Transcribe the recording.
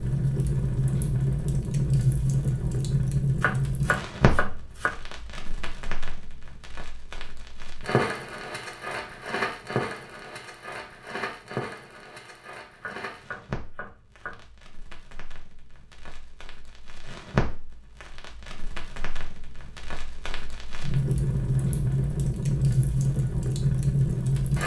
(no speech)